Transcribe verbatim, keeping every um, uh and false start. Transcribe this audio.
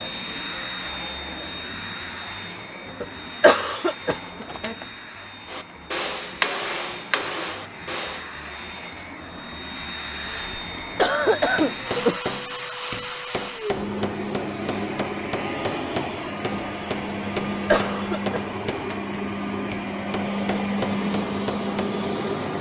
(no speech)